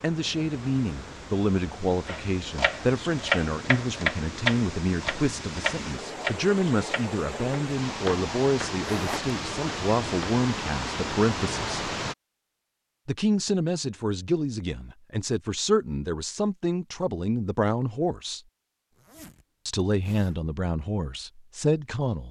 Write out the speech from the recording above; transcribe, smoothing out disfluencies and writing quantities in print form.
and the shade of meaning, the limited qualification that a Frenchman or Englishman can attain with a mere twist of the sentence. A German must either abandon or laboriously overstate some colossal worm cast of parenthesis. The king sent a message for his gillies again, and said for certain there was something troubling the brown horse. To lay hand on the brown horse, said Connell.